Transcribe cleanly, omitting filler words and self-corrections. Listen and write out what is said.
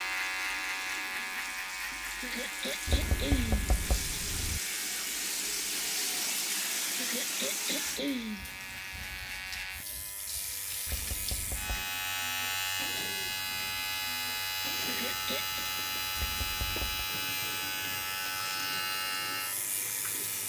(no speech)